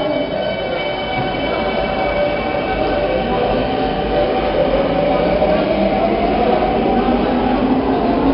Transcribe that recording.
(no speech)